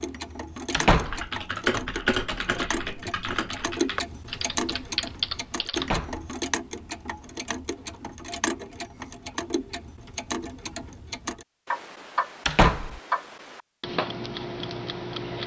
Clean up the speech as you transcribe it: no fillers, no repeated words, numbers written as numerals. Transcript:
(no speech)